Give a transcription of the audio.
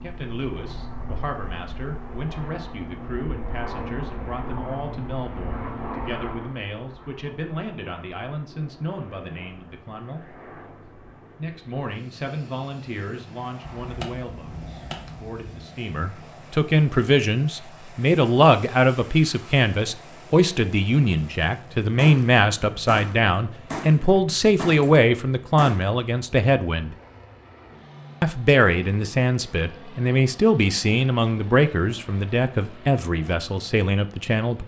Captain Lewis, the harbor master, went to rescue the crew and passengers and brought them all to Melbourne, together with the mails, which had been landed on the island since known by the name of the Clonmel. Next morning 7 volunteers launched one of the whaleboats, boarded the steamer, took in provisions, made a lug out of a piece of canvas, hoisted the Union Jack to the main mast upside down, and pulled safely away from the Clonmel against a headwind. Half buried in the sandspit, and they may still be seen among the breakers from the deck of every vessel sailing up the channel